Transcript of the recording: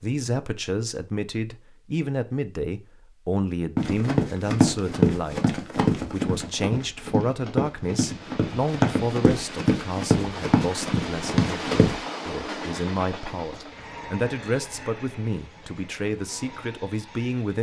These apertures admitted, even at midday, only a dim and uncertain light, which was changed for utter darkness long before the rest of the castle had lost the blessing of day. It is in my power, and that it rests but with me to betray the secret of his being within